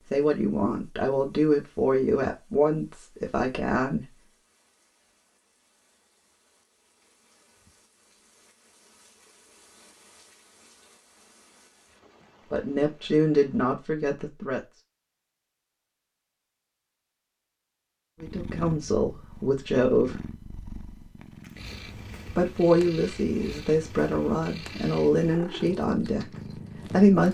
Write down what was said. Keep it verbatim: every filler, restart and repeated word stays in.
Say what you want. I will do it for you at once if I can. But Neptune did not forget the threats. He took counsel with Jove. But for Ulysses they spread a rug and a linen sheet on deck, that he might